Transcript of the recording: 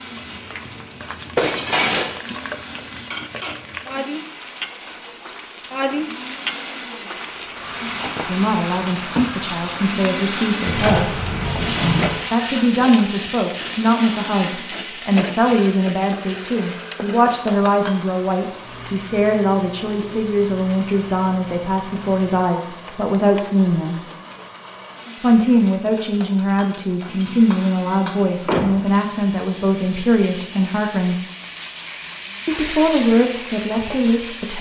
You're not allowed them to keep the child since they have received their pay. That could be done with the spokes, not with the hub. And the felly is in a bad state too. He watched the horizon grow white. He stared at all the chilly figures of a winter's dawn as they passed before his eyes, but without seeing them. Fantine, without changing her attitude, continued in a loud voice, and with an accent that was both imperious and heart-rending. Before the words had left her lips,